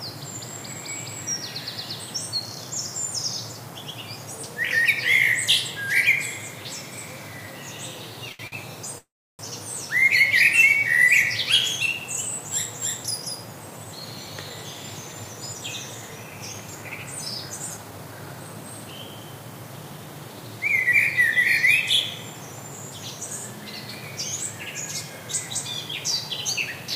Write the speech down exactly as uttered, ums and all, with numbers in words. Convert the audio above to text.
(no speech)